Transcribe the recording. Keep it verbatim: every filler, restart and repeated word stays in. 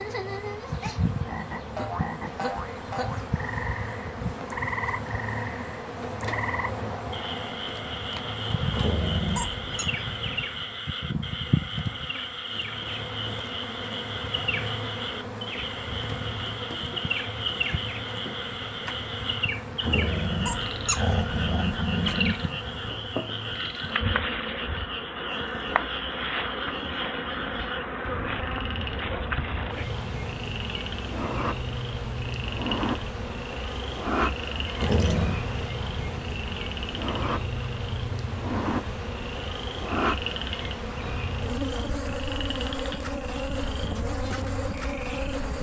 (no speech)